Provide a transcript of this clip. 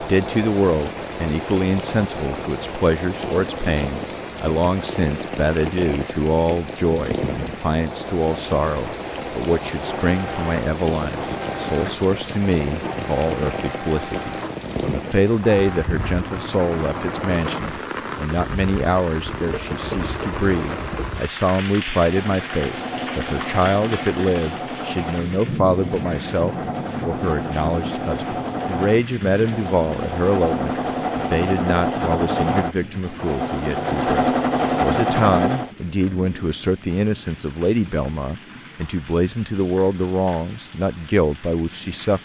dead to the world, and equally insensible to its pleasures or its pains, I long since bade adieu to all joy and defiance to all sorrow but what should spring from my Evelina, sole source to me of all earthly felicity. From the fatal day that her gentle soul left its mansion, and not many hours ere she ceased to breathe, I solemnly plighted my faith that her child, if it lived, should know no father but myself or her acknowledged husband. The rage of Madame Duval at her elopement abated not while this injured victim of cruelty yet drew breath. There was a time, indeed, when to assert the innocence of Lady Belmont, and to blazon to the world the wrongs, not guilt, by which she suffered,